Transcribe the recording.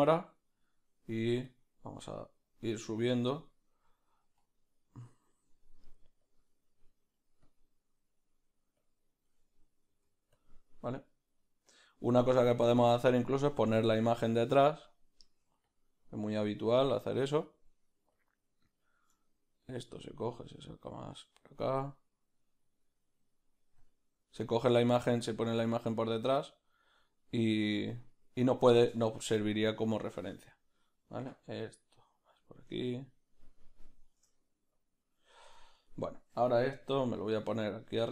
cámara y vamos a ir subiendo. ¿Vale? Una cosa que podemos hacer incluso es poner la imagen detrás. Es muy habitual hacer eso. Esto se coge, se saca más por acá. Se coge la imagen, se pone la imagen por detrás y no serviría como referencia. ¿Vale? Esto, más por aquí. Bueno, ahora esto me lo voy a poner aquí arriba.